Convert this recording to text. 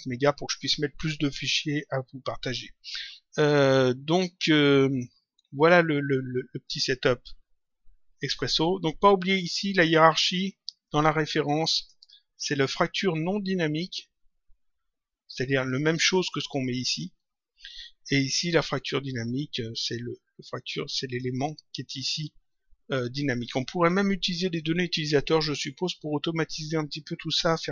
méga pour que je puisse mettre plus de fichiers à vous partager. Voilà le petit setup Expresso. Donc pas oublier ici la hiérarchie dans la référence, c'est le fracture non dynamique, c'est-à-dire la même chose que ce qu'on met ici. Et ici la fracture dynamique, c'est l'élément qui est ici dynamique. On pourrait même utiliser des données utilisateurs, je suppose, pour automatiser un petit peu tout ça, faire